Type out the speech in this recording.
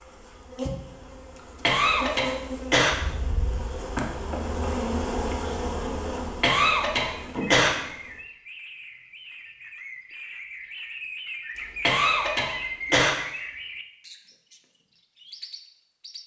(no speech)